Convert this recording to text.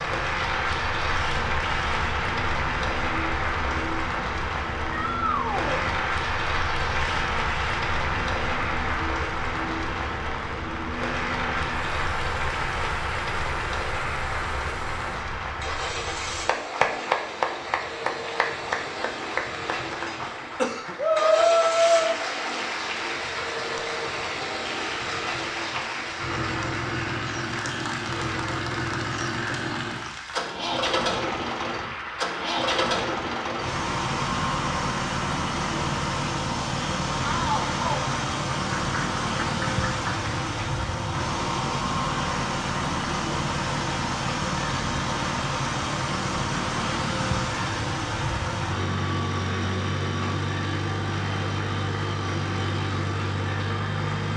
(no speech)